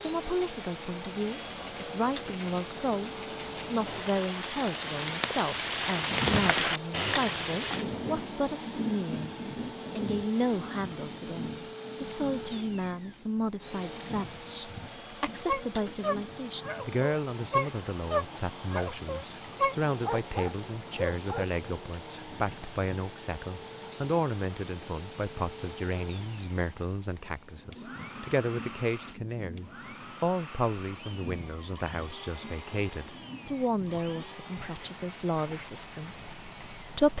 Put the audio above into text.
From a political point of view, his writing about Gaul, not very charitable in itself, and fanatic and insufferable, was but a smear, and gave no handle to the end. The solitary man is a modified savage, accepted by civilization. The girl on the summit of the knoll sat motionless, surrounded by tables and chairs with their legs upwards, backed by an oak settle, and ornamented in front by pots of geraniums, myrtles, and cactuses, together with a caged canary, all probably from the windows of the house just vacated. To wander was to congratulate his love existence. To